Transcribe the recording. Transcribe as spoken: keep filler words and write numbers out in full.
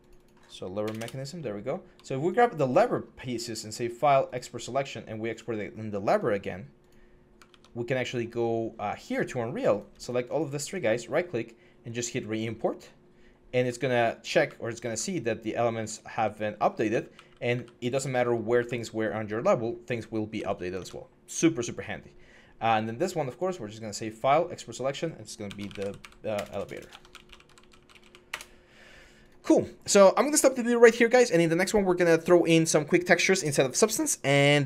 So lever mechanism, there we go. So if we grab the lever pieces and say file export selection and we export it in the lever again, we can actually go uh, here to Unreal, select all of these three guys, right click, and just hit re-import. And it's gonna check, or it's gonna see that the elements have been updated, and it doesn't matter where things were on your level, things will be updated as well. Super, super handy. Uh, and then this one, of course, we're just gonna say file, export selection, and it's gonna be the uh, elevator. Cool. So I'm gonna stop the video right here, guys, and in the next one, we're gonna throw in some quick textures instead of substance, and